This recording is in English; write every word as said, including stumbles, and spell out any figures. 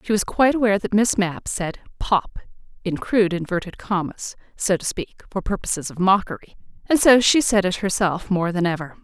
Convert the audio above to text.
He was quite aware that Miss Mapp said pop, in crude inverted commas, so to speak, for purposes of mockery, and so she said it herself more than ever.